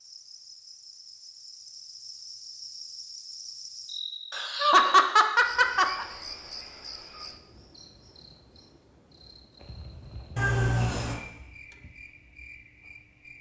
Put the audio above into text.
(no speech)